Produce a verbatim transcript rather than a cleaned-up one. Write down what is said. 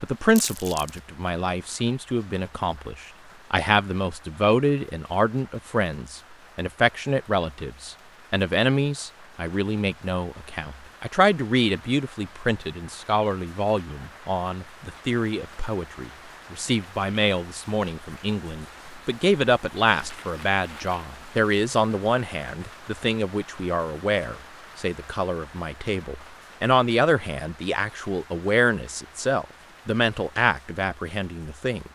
but the principal object of my life seems to have been accomplished. I have the most devoted and ardent of friends, and affectionate relatives, and of enemies I really make no account. I tried to read a beautifully printed and scholarly volume on the theory of poetry, received by mail this morning from England, but gave it up at last for a bad job. There is, on the one hand, the thing of which we are aware, say the color of my table, and on the other hand, the actual awareness itself, the mental act of apprehending the thing.